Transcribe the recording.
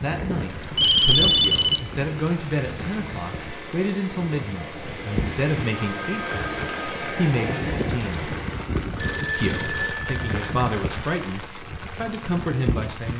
That night, Pinocchio, instead of going to bed at 10 o'clock, waited until midnight, and instead of making 8 baskets, he made 16. Pinocchio, thinking his father was frightened, tried to comfort him by saying,